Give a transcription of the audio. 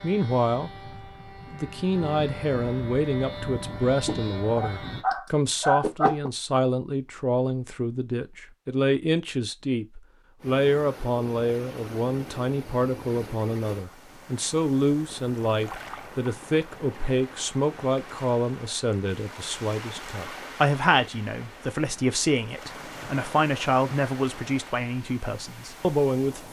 Meanwhile, the keen-eyed heron, wading up to its breast in the water, comes softly and silently trawling through the ditch. It lay inches deep, layer upon layer of one tiny particle upon another, and so loose and light that a thick, opaque, smoke-like column ascended at the slightest touch. I have had, you know, the felicity of seeing it, and a finer child never was produced by any two persons. Elbowing with